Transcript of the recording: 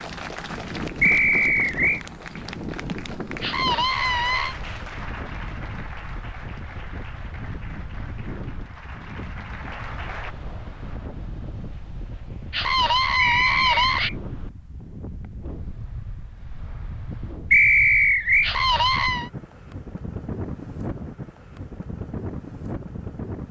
(no speech)